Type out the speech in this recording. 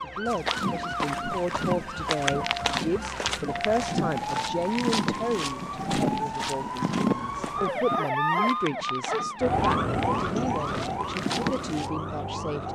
blood that has been poured forth today gives, for the first time, a genuine tone to the revolting themes. The footmen in new breeches stood back, holding their weapons, which had hitherto been vouchsafed